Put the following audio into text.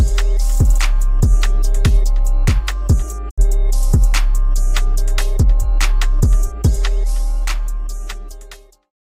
(no speech)